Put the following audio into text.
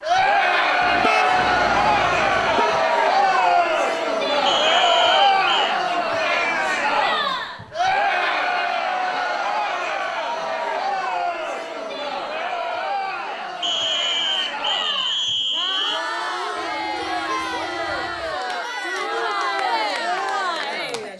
(no speech)